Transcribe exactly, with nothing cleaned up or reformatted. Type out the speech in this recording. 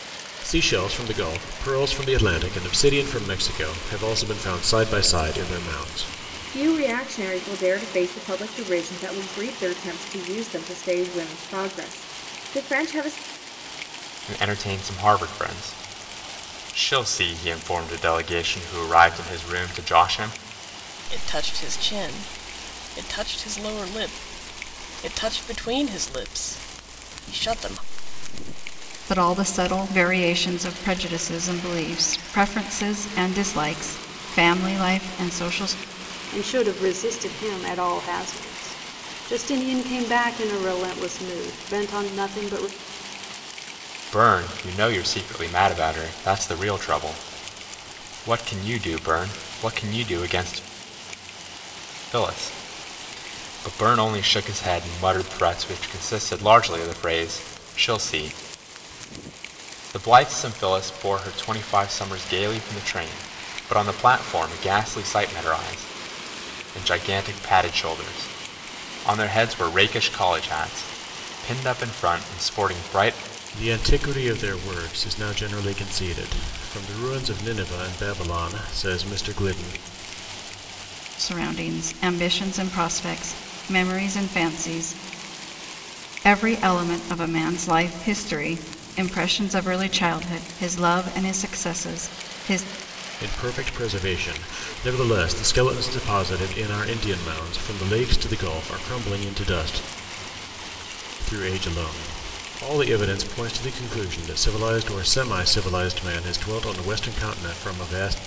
Seashells from the Gulf, pearls from the Atlantic, and obsidian from Mexico have also been found side by side in their mounds. Few reactionaries will dare to face the public derision that will greet their attempts to use them to stage women's progress. The French have a... and entertained some Harvard friends. She'll see, he informed a delegation who arrived in his room to josh him. It touched his chin. It touched his lower lip. It touched between his lips. He shut them. But all the subtle variations of prejudices and beliefs, preferences and dislikes, family life and social... and should have resisted him at all hazards. Justinian came back in a relentless mood, bent on nothing but... Byrne, you know you're secretly mad about her. That's the real trouble. What can you do, Byrne? What can you do against Phyllis? But Byrne only shook his head and muttered threats which consisted largely of the phrase, she'll see. The blithesome Phyllis bore her twenty-five summers gaily from the train, but on the platform a ghastly sight met her eyes, and gigantic padded shoulders. On their heads were rakish college hats, pinned up in front and sporting bright... The antiquity of their works is now generally conceded. From the ruins of Nineveh and Babylon, says Mister Glidden. Surroundings, ambitions and prospects, memories and fancies, every element of a man's life history, impressions of early childhood, his love and his successes, his... in perfect preservation. Nevertheless, the skeletons deposited in our Indian mounds from the lakes to the Gulf are crumbling into dust through age alone. All the evidence points to the conclusion that civilized or semi-civilized man has dwelt on the western continent from a vast